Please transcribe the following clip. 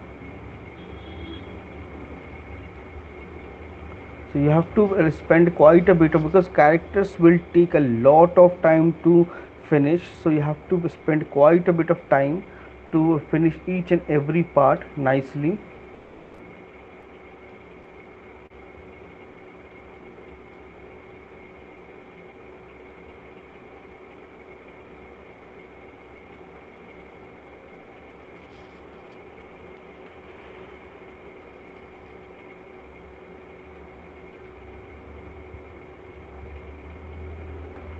So you have to spend quite a bit of, because characters will take a lot of time to finish, so you have to spend quite a bit of time to finish each and every part nicely.